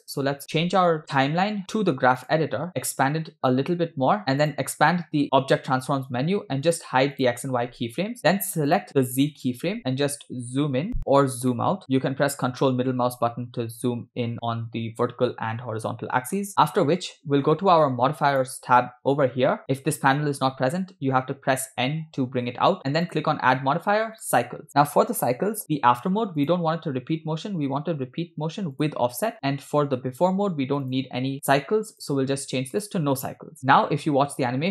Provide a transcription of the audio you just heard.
So let's change our timeline to the graph editor, expand it a little bit more, and then expand the object transforms menu and just hide the X and Y keyframes. Then select the Z keyframe and just zoom in or zoom out. You can press Control middle mouse button to zoom in on the vertical and horizontal axes. After which, we'll go to our modifiers tab over here. If this panel is not present, you have to press N to bring it out and then click on Add Modifier, Cycles. Now for the cycles, the after mode, we don't want it to repeat motion. We want to repeat motion with offset. And for the before mode, we don't need any cycles. So we'll just change this to no cycles. Now, if you watch the animation,